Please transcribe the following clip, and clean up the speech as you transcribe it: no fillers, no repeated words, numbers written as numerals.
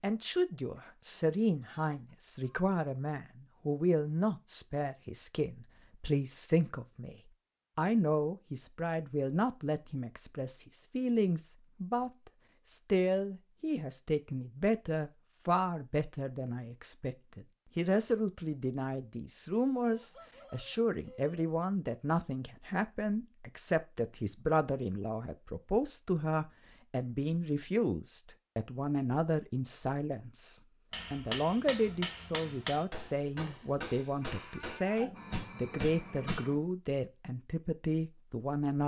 And should your serene highness require a man who will not spare his skin, please think of me. I know his pride will not let him express his feelings, but still he has taken it better, far better than I expected. He resolutely denied these rumors, assuring everyone that nothing had happened, except that his brother-in-law had proposed to her and been refused at one another in silence. And the longer they did so without saying what they wanted to say, the greater grew their antipathy to one another.